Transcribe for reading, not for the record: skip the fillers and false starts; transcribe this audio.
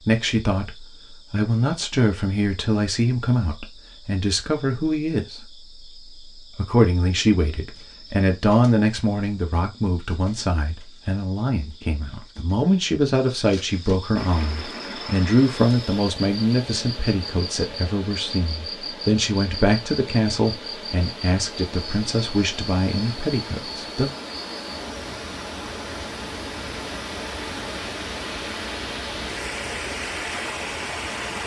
Next she thought, "I will not stir from here till I see him come out, and discover who he is." Accordingly she waited, and at dawn the next morning the rock moved to one side, and a lion came out. The moment she was out of sight she broke her arm, and drew from it the most magnificent petticoats that ever were seen. Then she went back to the castle, and asked if the princess wished to buy any petticoats.